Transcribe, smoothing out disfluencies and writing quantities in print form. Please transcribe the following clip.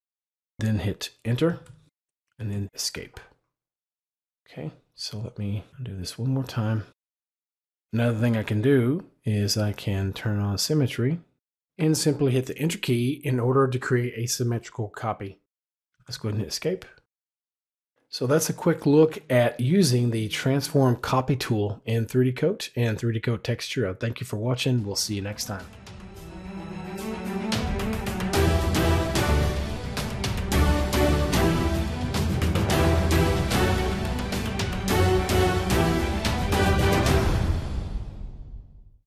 then hit enter, and then escape. Okay, so let me do this one more time. Another thing I can do is I can turn on symmetry and simply hit the enter key in order to create a symmetrical copy. Let's go ahead and hit escape. So that's a quick look at using the Transform Copy tool in 3D Coat and 3D Coat Texture. Thank you for watching. We'll see you next time.